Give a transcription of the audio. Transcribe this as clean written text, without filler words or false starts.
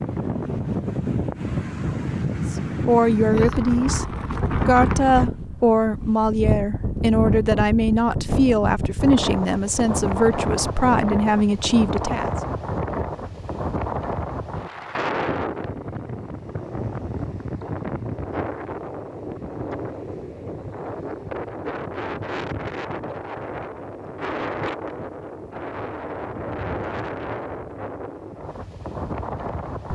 or Euripides, Goethe, or Molière, in order that I may not feel after finishing them a sense of virtuous pride in having achieved a task.